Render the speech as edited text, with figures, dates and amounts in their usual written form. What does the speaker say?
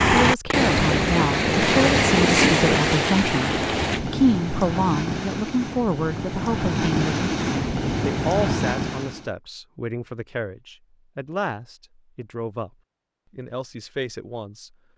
There was Carrot on the bow, the toilet seemed to speak of apprehension. Keen, prolonged, yet looking forward with the hope of being relieved. They all sat on the steps, waiting for the carriage. At last, it drove up. In Elsie's face at once